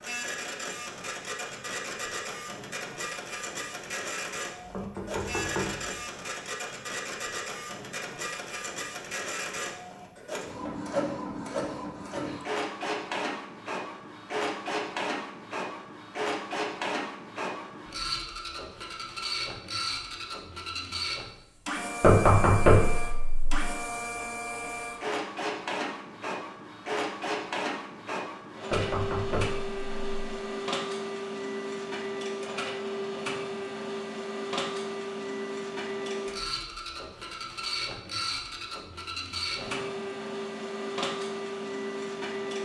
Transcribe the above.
(no speech)